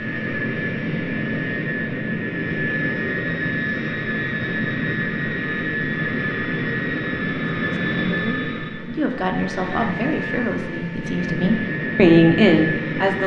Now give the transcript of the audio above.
You have gotten yourself off very frivolously, it seems to me. Bringing in as the